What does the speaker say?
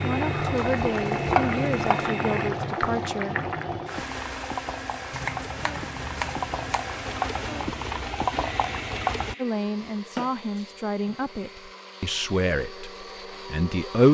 One October day, 2 years after Gilbert's departure, the lane and saw him striding up it. I swear it, and the oath